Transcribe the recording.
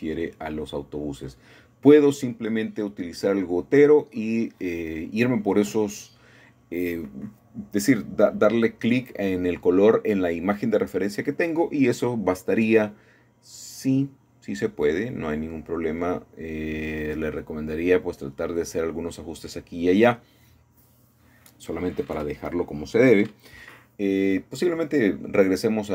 refiere a los autobuses. Puedo simplemente utilizar el gotero y irme por esos, darle clic en el color en la imagen de referencia que tengo y eso bastaría. Sí se puede, no hay ningún problema. Le recomendaría pues tratar de hacer algunos ajustes aquí y allá, solamente para dejarlo como se debe. Posiblemente regresemos